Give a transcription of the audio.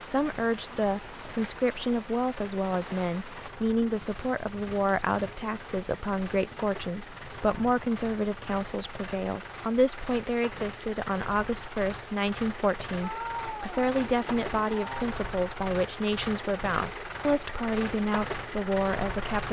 Some urged the conscription of wealth as well as men, meaning the support of the war out of taxes upon great fortunes, but more conservative counsels prevailed. On this point there existed, on August 1, 1914, a fairly definite body of principles by which nations were bound. The Nationalist party denounced the war as a caprice